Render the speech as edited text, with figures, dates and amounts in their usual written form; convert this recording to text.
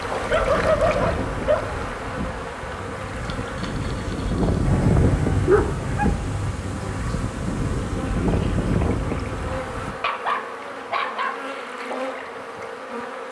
(no speech)